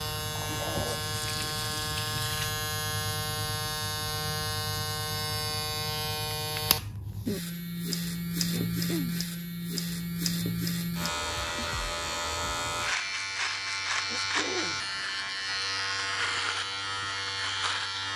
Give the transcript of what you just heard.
(no speech)